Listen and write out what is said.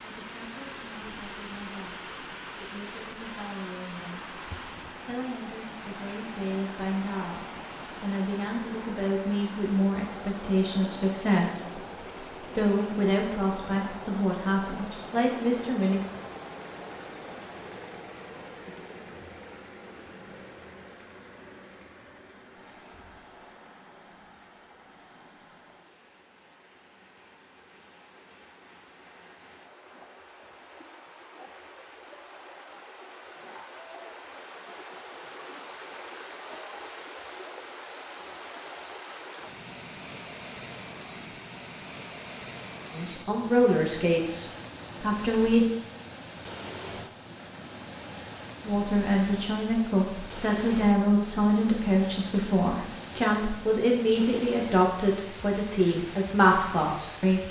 Till I entered the great bay of Bangal, when I began to look about me with more expectation of success, though without prospect of what happened, like Mr. Minikin. On roller skates. After we water out of a china cup, set her down on the side of the couch as before. Champ was immediately adopted by the team as mascot.